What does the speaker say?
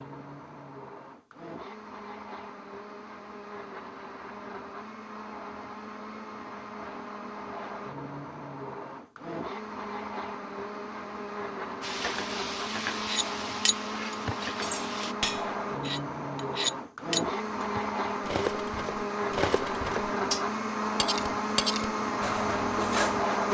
(no speech)